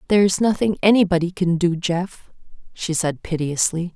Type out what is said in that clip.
"There's nothing anybody can do, Jeff," she said piteously.